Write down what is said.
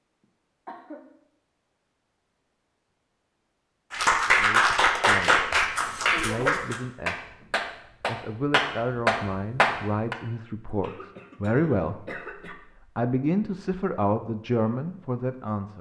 Play with an F. As a village elder of mine writes in his report. Very well. I begin to cipher out the German for that answer.